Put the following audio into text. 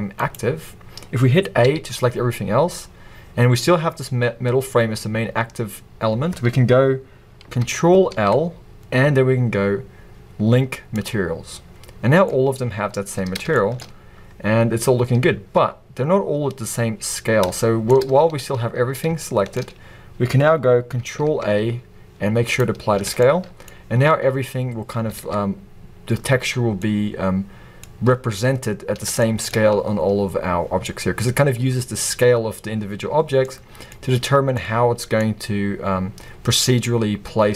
active. If we hit A to select everything else, and we still have this metal frame as the main active element, we can go Control L, and then we can go Link Materials. And now all of them have that same material, and it's all looking good, but they're not all at the same scale. So while we still have everything selected, we can now go Control A and make sure to apply to scale. And now everything will kind of, the texture will be represented at the same scale on all of our objects here, because it kind of uses the scale of the individual objects to determine how it's going to procedurally place